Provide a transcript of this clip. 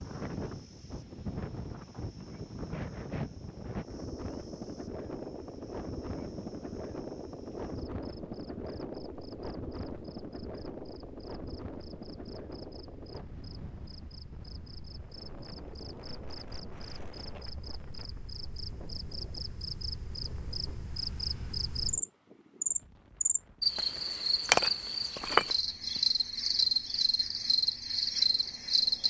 (no speech)